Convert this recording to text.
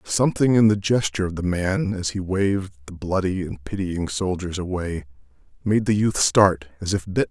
Something in the gesture of the man as he waved the bloody and pitying soldiers away made the youth start as if bitten.